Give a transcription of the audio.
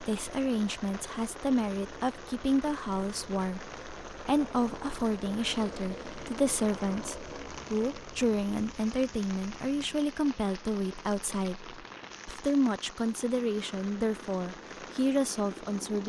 This arrangement has the merit of keeping the house warm and of affording a shelter to the servants who, during an entertainment, are usually compelled to wait outside. After much consideration, therefore, he resolved on serving